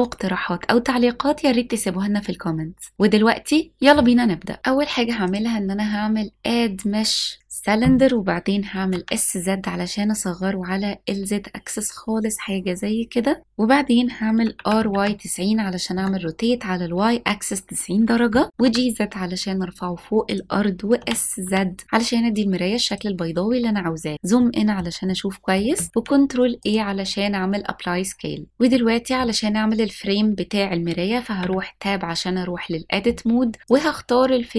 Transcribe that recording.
واقتراحات أو تعليقات يا ريت تسيبوها لنا في الكومنتس. ودلوقتي يلا بينا نبدأ. أول حاجة هعملها إن أنا هعمل add mesh سلندر، وبعدين هعمل SZ علشان أصغره على LZ أكسس خالص، حاجة زي كده. وبعدين هعمل RY 90 علشان أعمل روتيت على الواي أكسس 90 درجة، وGZ علشان أرفعه فوق الأرض، وSZ علشان أدي المراية الشكل البيضاوي اللي أنا عاوزاه. زوم إن علشان أشوف كويس، وكنترول A علشان أعمل أبلاي سكيل. ودلوقتي علشان أعمل الفريم بتاع المراية فهروح تاب عشان أروح للإديت مود، وهختار